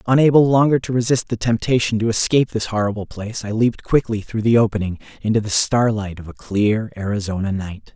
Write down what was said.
Unable longer to resist the temptation to escape this horrible place, I leaped quickly through the opening into the starlight of a clear Arizona night.